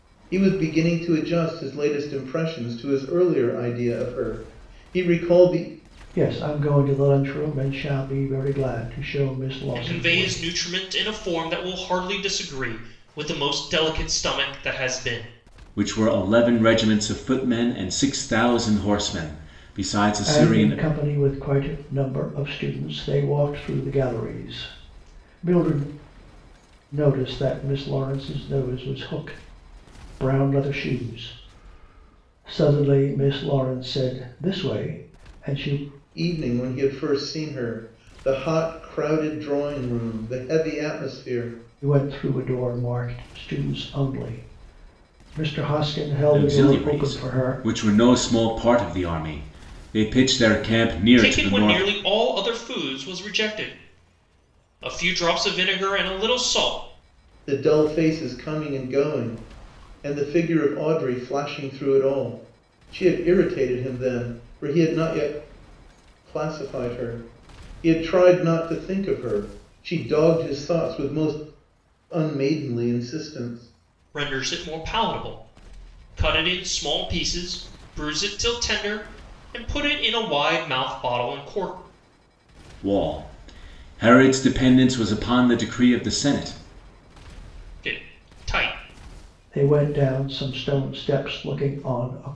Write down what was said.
He was beginning to adjust his latest impressions to his earlier idea of her. He recalled the... Yes, I'm going to the lunchroom and shall be very glad to show Miss Lawson. And convey his nutriment in a form that will hardly disagree with the most delicate stomach that has been. Which were 11 regiments of footmen and 6,000 horsemen, besides a Syrian... And in company with quite a number of students, they walked through the galleries. Mildred noticed that Miss Lawrence's nose was hooked, brown leather shoes. Suddenly, Miss Lawrence said, "This way," and she... Evening when he had first seen her, the hot, crowded drawing room, the heavy atmosphere. He went through a door marked "Students Only." Mr. Hoskin held the door open for her. Which were no small part of the army. They pitched their camp near to the north. Taken when nearly all other foods was rejected. A few drops of vinegar and a little salt. The dull faces coming and going, and the figure of Audrey flashing through it all. She had irritated him then, for he had not yet classified her. He had tried not to think of her. She dogged his thoughts with most unmaidenly insistence. Renders it more palatable. Cut it in small pieces, bruise it till tender, and put it in a wide-mouthed bottle and cork. Wall. Herod's dependence was upon the decree of the Senate. Get tight. They went down some stone steps looking on a